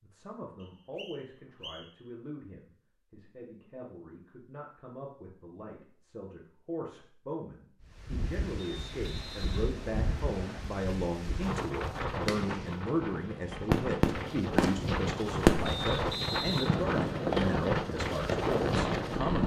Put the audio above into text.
but some of them always contrived to elude him. His heavy cavalry could not come up with the light Seljuk horse bowmen, who generally escaped and rode back home by a long detour, burning and murdering as they went. He produced pistols of Micah and of Garda, now, as far as bullets, common